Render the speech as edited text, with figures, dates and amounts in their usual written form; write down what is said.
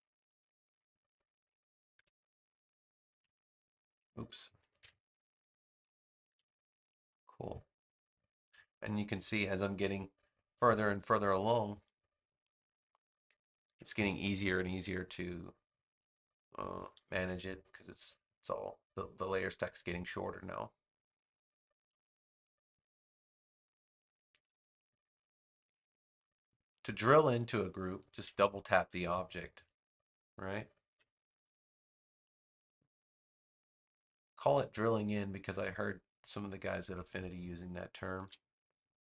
Oops. Cool. And you can see as I'm getting further and further along, it's getting easier and easier to manage it because it's all the layer stack's getting shorter now. To drill into a group, just double tap the object, right? Call it drilling in because I heard some of the guys at Affinity using that term.